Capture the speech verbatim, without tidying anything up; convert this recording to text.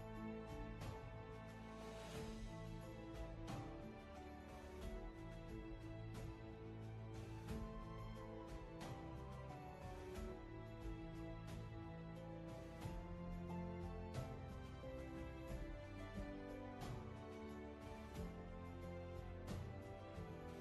(no speech)